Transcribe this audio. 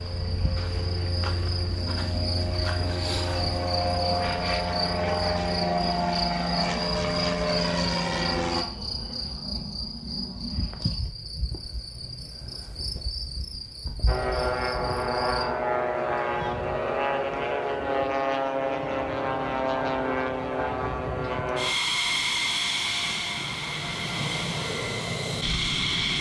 (no speech)